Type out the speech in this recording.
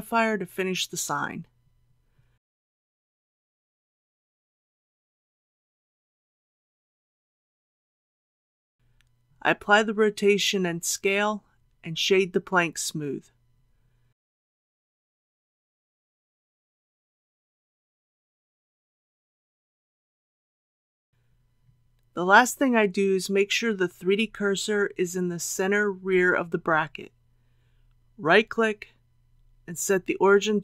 modifier to finish the sign. I apply the rotation and scale and shade the plank smooth. The last thing I do is make sure the 3D cursor is in the center rear of the bracket. Right-click and set the origin